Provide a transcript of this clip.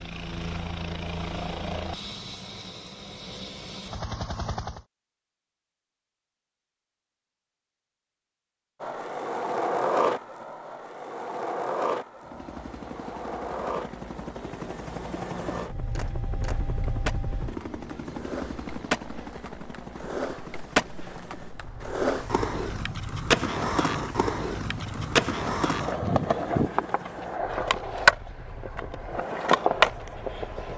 (no speech)